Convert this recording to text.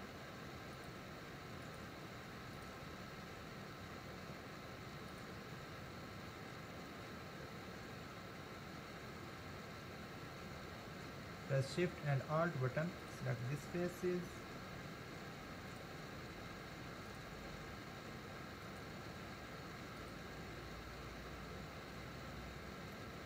Press Shift and Alt button, select these faces.